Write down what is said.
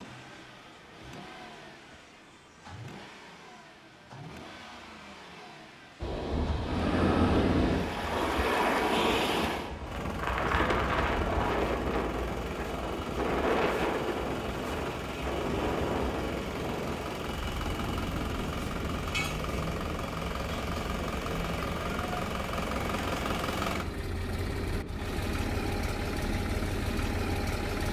(no speech)